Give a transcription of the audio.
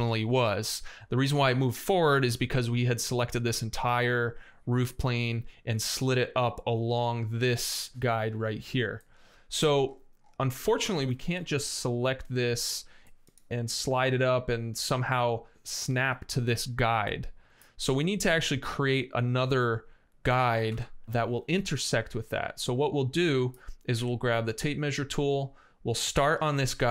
was. The reason why it moved forward is because we had selected this entire roof plane and slid it up along this guide right here. So unfortunately, we can't just select this and slide it up and somehow snap to this guide. So we need to actually create another guide that will intersect with that. So what we'll do is we'll grab the tape measure tool, we'll start on this guide.